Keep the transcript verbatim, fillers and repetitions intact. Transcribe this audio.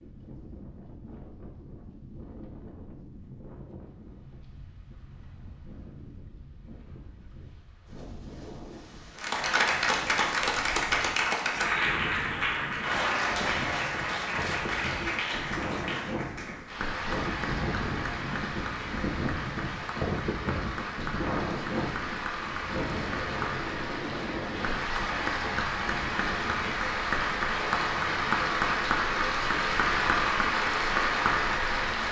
(no speech)